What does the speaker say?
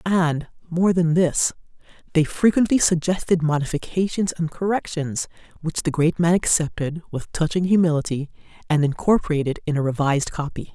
And, more than this, they frequently suggested modifications and corrections, which the great man accepted with touching humility and incorporated in a revised copy.